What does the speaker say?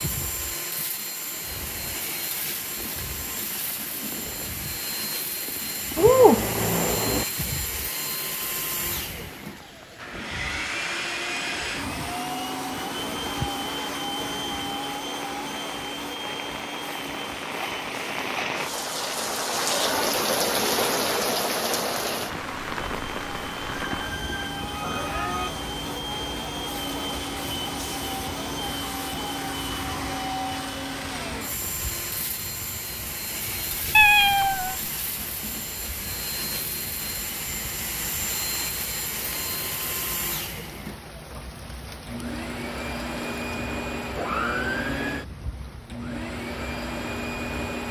(no speech)